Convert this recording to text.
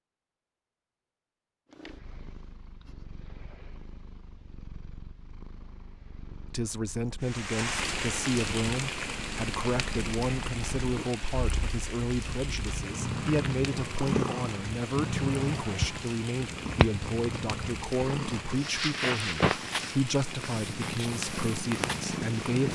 His resentment against the See of Rome had corrected one considerable part of his early prejudices. He had made it a point of honor never to relinquish the remainder. He employed Dr. Corin to preach before him. He justified the king's proceedings and gave